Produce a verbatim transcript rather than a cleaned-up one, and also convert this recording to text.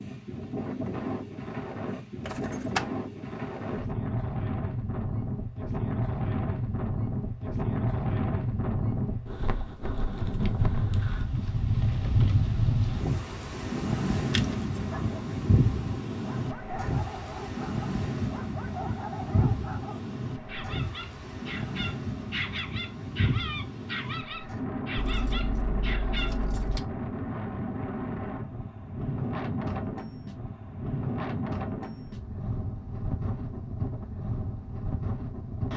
(no speech)